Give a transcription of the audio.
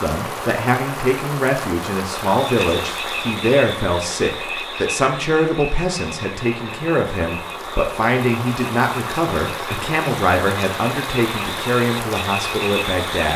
that having taken refuge in a small village, he there fell sick, that some charitable peasants had taken care of him, but finding he did not recover, the camel driver had undertaken to carry him to the hospital at Baghdad.